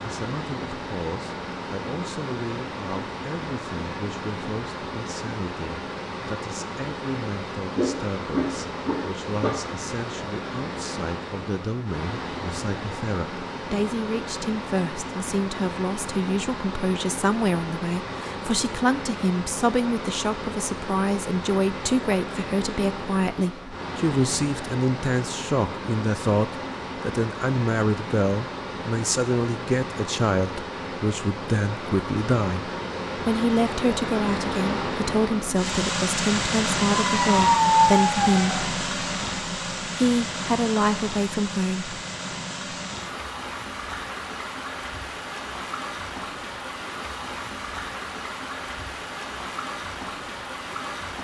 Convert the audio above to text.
As a matter of course, I also read about everything which refers to insanity, that is every mental disturbance which lies essentially outside of the domain of psychotherapy. Daisy reached him first and seemed to have lost her usual composure somewhere on the way, for she clung to him, sobbing with the shock of a surprise and joy too great for her to bear quietly. She received an intense shock in the thought that an unmarried girl may suddenly get a child which would then quickly die. When he left her to go out again, he told himself that it was 10 times harder for her than for him. He had a life away from home.